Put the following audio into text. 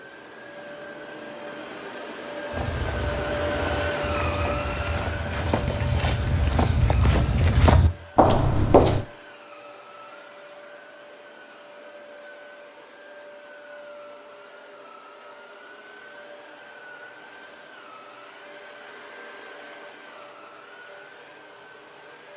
(no speech)